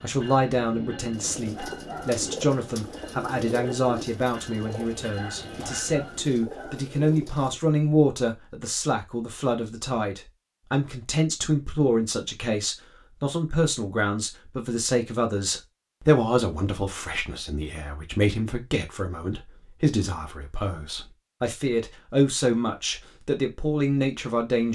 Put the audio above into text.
I shall lie down and pretend sleep, lest Jonathan have added anxiety about me when he returns. It is said, too, that he can only pass running water at the slack or the flood of the tide. I am content to implore in such a case, not on personal grounds, but for the sake of others. There was a wonderful freshness in the air which made him forget for a moment his desire for repose. I feared, oh so much, that the appalling nature of our danger